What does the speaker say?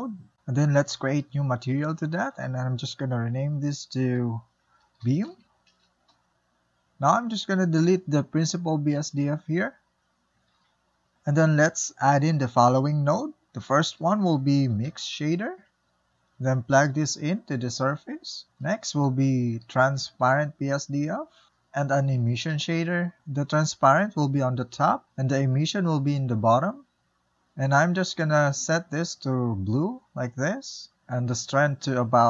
And then let's create new material to that, and then I'm just going to rename this to beam. Now I'm just going to delete the principal BSDF here. And then let's add in the following node. The first one will be mix shader. Then plug this into the surface. Next will be transparent BSDF and an emission shader. The transparent will be on the top and the emission will be in the bottom. And I'm just gonna set this to blue like this and the strength to about